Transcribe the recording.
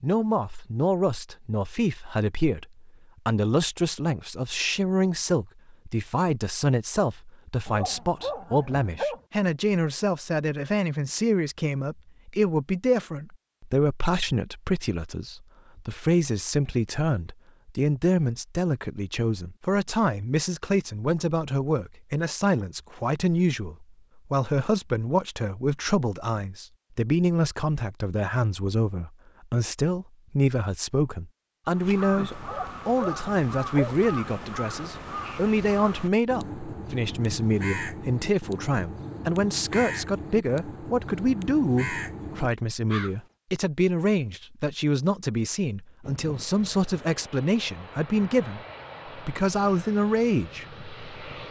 No moth, nor rust, nor thief had appeared, and the lustrous lengths of shimmering silk defied the sun itself to find spot or blemish. Hannah Jane herself said that if anything serious came up, it would be different. They were passionate, pretty letters, the phrases simply turned, the endearments delicately chosen. For a time Mrs. Clayton went about her work in a silence quite unusual, while her husband watched her with troubled eyes. The meaningless contact of their hands was over, and still neither had spoken. And we know all the time that we've really got the dresses, only they aren't made up, finished Miss Amelia in tearful triumph. And when skirts got bigger, what could we do? Cried Miss Amelia. It had been arranged that she was not to be seen until some sort of explanation had been given, because I was in a rage.